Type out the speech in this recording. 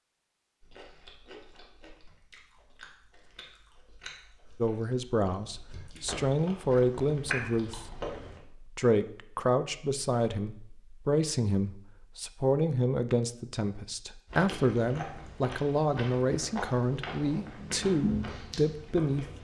over his brows, straining for a glimpse of Ruth. Drake crouched beside him, bracing him, supporting him against the tempest. After them, like a log in a racing current, we, too, dipped beneath